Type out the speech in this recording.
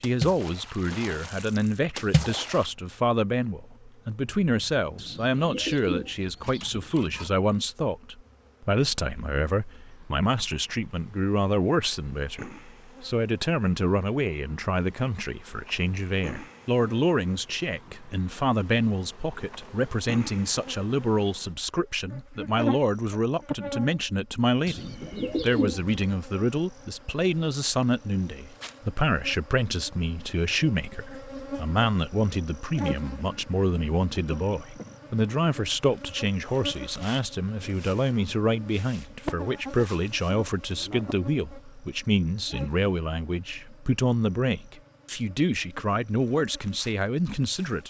She has always, poor dear, had an inveterate distrust of Father Benwell, and between ourselves I am not sure that she is quite so foolish as I once thought. By this time, however, my master's treatment grew rather worse than better, so I determined to run away and try the country for a change of air. Lord Loring's cheque in Father Benwell's pocket, representing such a liberal subscription that my lord was reluctant to mention it to my lady. There was the reading of the riddle, as plain as the sun at noonday. The parish apprenticed me to a shoemaker, a man that wanted the premium much more than he wanted the boy. When the driver stopped to change horses, I asked him if he would allow me to ride behind, for which privilege I offered to skid the wheel, which means, in railway language, put on the brake. "If you do," she cried, "no words can say how inconsiderate